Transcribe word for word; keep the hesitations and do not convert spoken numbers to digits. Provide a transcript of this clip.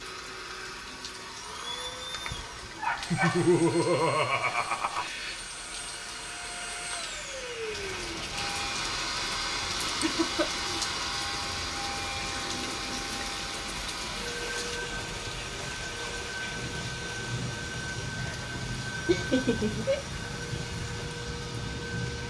(no speech)